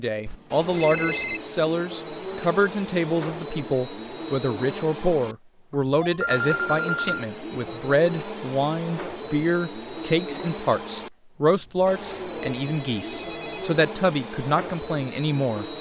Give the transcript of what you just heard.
day, all the larders, cellars, cupboards, and tables of the people, whether rich or poor, were loaded as if by enchantment with bread, wine, beer, cakes, and tarts, roast larks, and even geese, so that Tubby could not complain any more.